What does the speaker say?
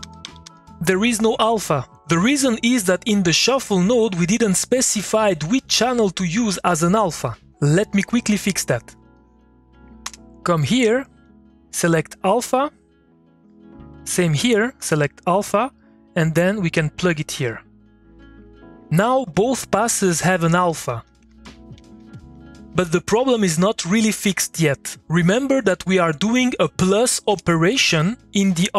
there is no alpha. The reason is that in the shuffle node we didn't specify which channel to use as an alpha. Let me quickly fix that. Come here, select alpha, same here, select alpha, and then we can plug it here. Now both passes have an alpha. But the problem is not really fixed yet. Remember that we are doing a plus operation in the